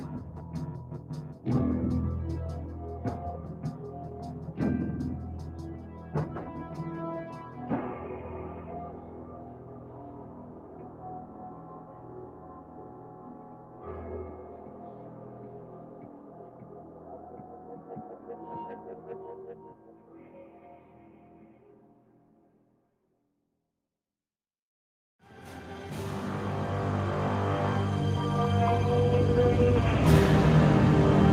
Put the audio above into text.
(no speech)